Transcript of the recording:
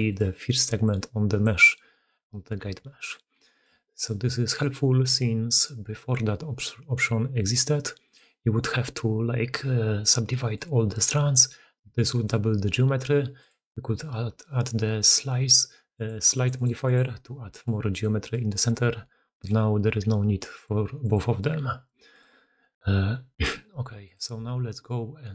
the first segment on the mesh, on the guide mesh. So this is helpful since before that option existed, you would have to like subdivide all the strands. This would double the geometry. You could add the slide modifier to add more geometry in the center, but now there is no need for both of them. Okay, so now let's go and